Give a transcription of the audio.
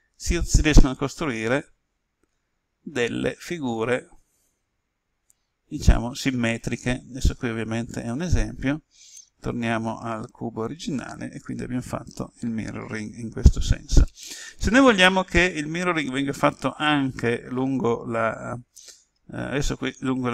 si riescono a costruire delle figure, diciamo, simmetriche. Adesso qui ovviamente è un esempio, torniamo al cubo originale e quindi abbiamo fatto il mirroring in questo senso. Se noi vogliamo che il mirroring venga fatto anche lungo la adesso qui lungo